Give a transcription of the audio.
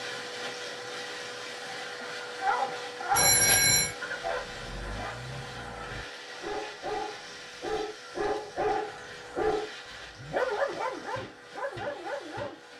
(no speech)